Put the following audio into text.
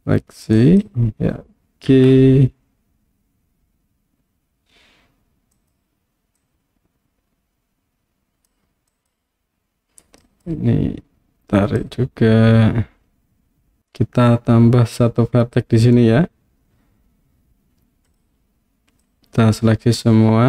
Flexi, ya, oke. Ini tarik juga. Kita tambah satu vertex di sini ya. Kita seleksi semua.